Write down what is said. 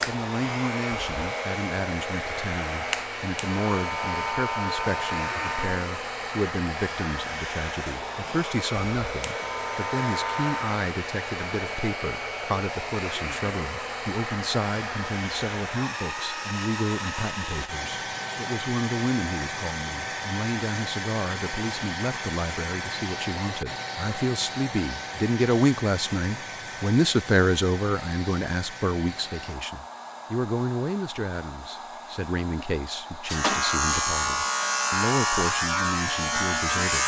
From the Langmuir Mansion, Adam Adams went to town, and at the morgue made a careful inspection of the pair who had been the victims of the tragedy. At first he saw nothing, but then his keen eye detected a bit of paper caught at the foot of some shrubbery. The open side contained several account books and legal and patent papers. It was one of the women he was calling on, and laying down his cigar, the policeman left the library to see what she wanted. "I feel sleepy. Didn't get a wink last night. When this affair is over, I am going to ask for a week's vacation." "You are going away, Mr. Adams," said Raymond Case, who chanced to see him departing. The lower portion of the mansion appeared deserted.